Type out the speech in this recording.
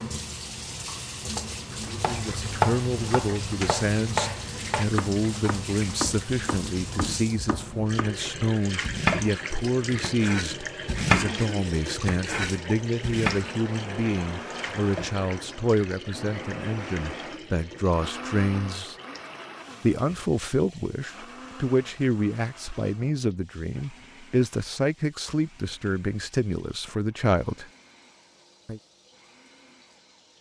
Its eternal riddle through the sands had of old been glimpsed sufficiently to seize its form and stone, yet poorly seized, as a doll may stand for the dignity of a human being, or a child's toy represent an engine that draws trains. The unfulfilled wish, to which he reacts by means of the dream, is the psychic sleep-disturbing stimulus for the child.